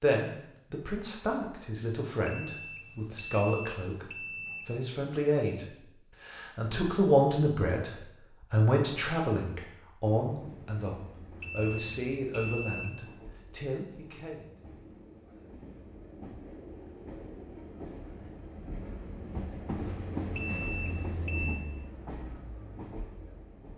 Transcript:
Then the prince thanked his little friend with the scarlet cloak for his friendly aid, and took the wand and the bread and went travelling on and on, over sea and over land, till he came.